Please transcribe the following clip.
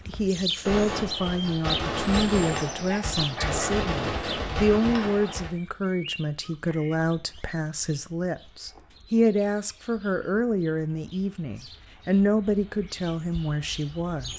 He had failed to find the opportunity of addressing to Sidney the only words of encouragement he could allow to pass his lips. He had asked for her earlier in the evening, and nobody could tell him where she was.